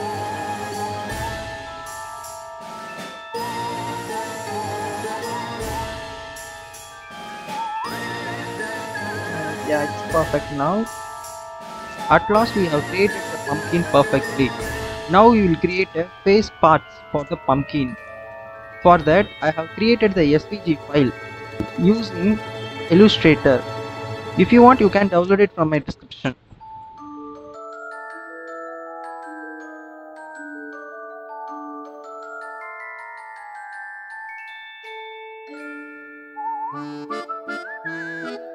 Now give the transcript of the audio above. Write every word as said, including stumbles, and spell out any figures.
Yeah, it's perfect now. At last we have created the pumpkin perfectly. Now we will create a face parts for the pumpkin. For that I have created the S V G file using Illustrator. If you want, you can download it from my description.